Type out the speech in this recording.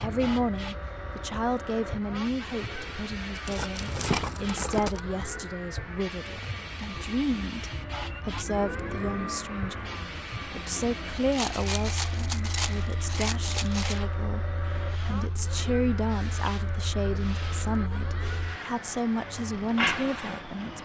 Every morning the child gave him a new hope to put in his bosom, instead of yesterday's withered one. "I dreamed," observed the young stranger, "that so clear a wellspring, with its gush and gurgle, and its cheery dance out of the shade into the sunlight, had so much as one teardrop in its